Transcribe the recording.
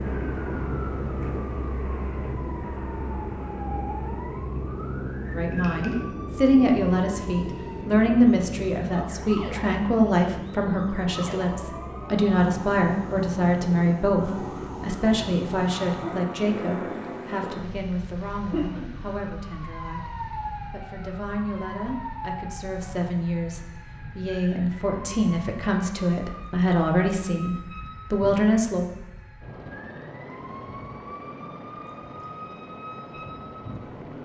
Right mind. Sitting at Yoletta's feet, learning the mystery of that sweet, tranquil life from her precious lips. I do not aspire or desire to marry both, especially if I should, like Jacob, have to begin with the wrong one, however tender-eyed. But for divine Yoletta, I could serve 7 years, yea, and 14 if it comes to it. I had already seen. The wilderness looked